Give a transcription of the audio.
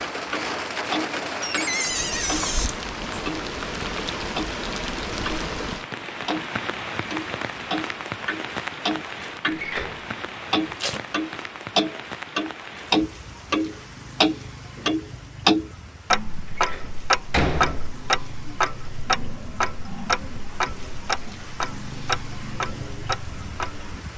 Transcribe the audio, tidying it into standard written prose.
(no speech)